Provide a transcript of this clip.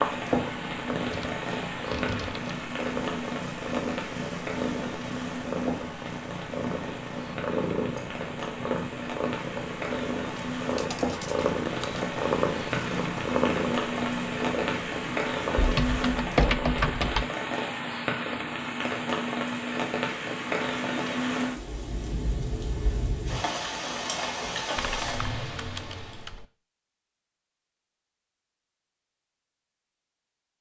(no speech)